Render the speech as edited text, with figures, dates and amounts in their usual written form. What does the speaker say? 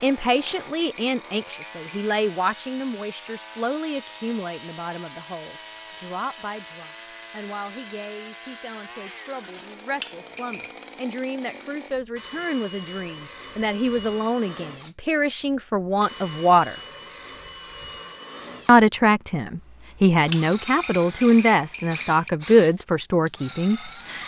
Impatiently and anxiously, he lay watching the moisture slowly accumulate in the bottom of the hole, drop by drop. And while he gazed, he fell into a troubled, restless slumber, and dreamed that Crusoe's return was a dream, and that he was alone again, perishing for want of water. Not attract him. He had no capital to invest in a stock of goods for storekeeping,